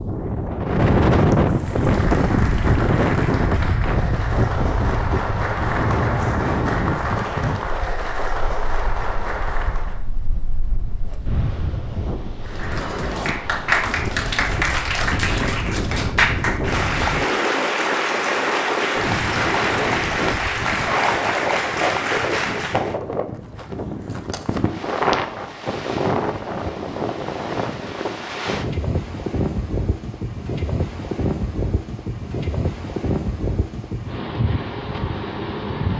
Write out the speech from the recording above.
(no speech)